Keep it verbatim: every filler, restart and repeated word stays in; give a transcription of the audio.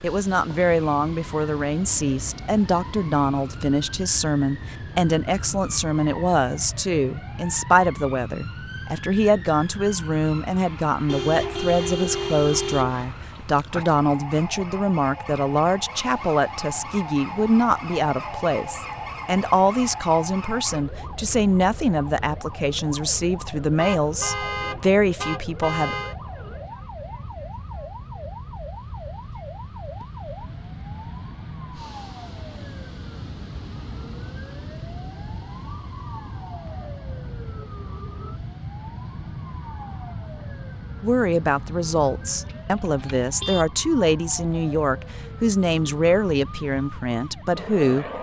It was not very long before the rain ceased, and Doctor Donald finished his sermon, and an excellent sermon it was, too, in spite of the weather. After he had gone to his room and had gotten the wet threads of his clothes dry, Doctor Donald ventured the remark that a large chapel at Tuskegee would not be out of place. And all these calls in person, to say nothing of the applications received through the mails. Very few people have worry about the results. Example of this, there are two ladies in New York whose names rarely appear in print, but who,